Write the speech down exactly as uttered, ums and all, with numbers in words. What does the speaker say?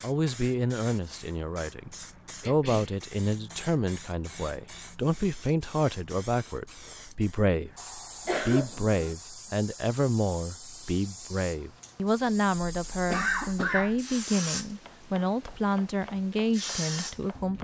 Always be in earnest in your writing. Go about it in a determined kind of way. Don't be faint-hearted or backward. Be brave. Be brave, and evermore be brave. He was enamored of her from the very beginning, when old Planter engaged him to accomplish